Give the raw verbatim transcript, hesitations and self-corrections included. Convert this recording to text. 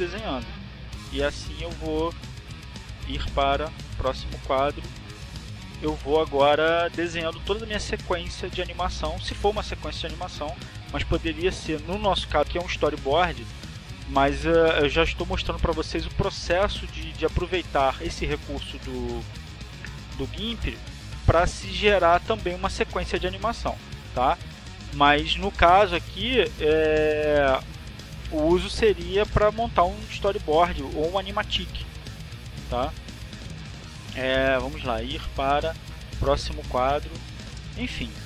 desenhando. E assim eu vou ir para o próximo quadro. Eu vou agora desenhando toda a minha sequência de animação, se for uma sequência de animação, mas poderia ser, no nosso caso, que é um storyboard, mas uh, eu já estou mostrando para vocês o processo de, de aproveitar esse recurso do, do GIMP para se gerar também uma sequência de animação, tá? Mas no caso aqui, é, o uso seria para montar um storyboard ou um animatic, tá? É, vamos lá, ir para o próximo quadro, enfim.